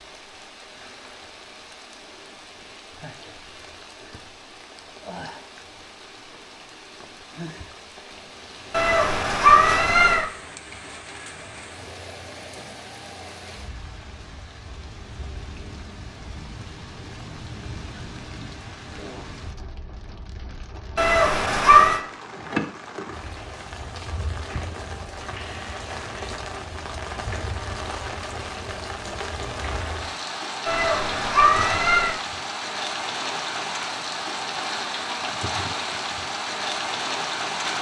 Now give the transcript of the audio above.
(no speech)